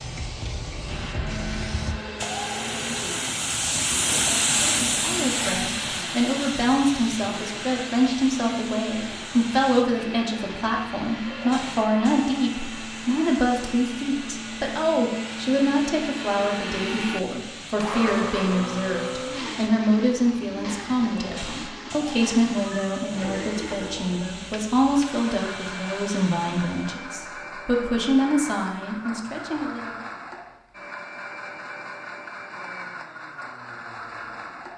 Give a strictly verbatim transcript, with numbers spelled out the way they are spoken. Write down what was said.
and overbalanced himself as Fred wrenched himself away and fell over the edge of the platform, not far, not deep, not above three feet. But oh, she would not take a flower the day before, for fear of being observed, and her motives and feelings commented upon. The casement window in Mildred's bedchamber was almost filled up with rose and vine branches, but pushing them aside and stretching a little